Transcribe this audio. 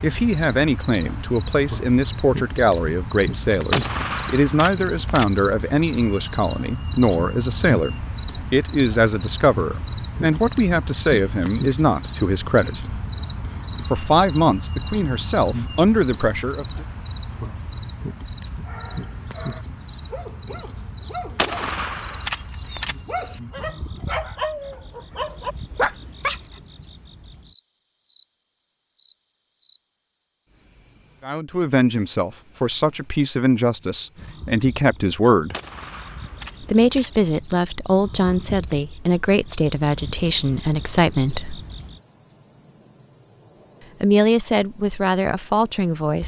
If he have any claim to a place in this portrait gallery of great sailors, it is neither as founder of any English colony, nor as a sailor. It is as a discoverer, and what we have to say of him is not to his credit. For 5 months the Queen herself, under the pressure of... vowed to avenge himself for such a piece of injustice, and he kept his word. The Major's visit left old John Sedley in a great state of agitation and excitement. Amelia said with rather a faltering voice,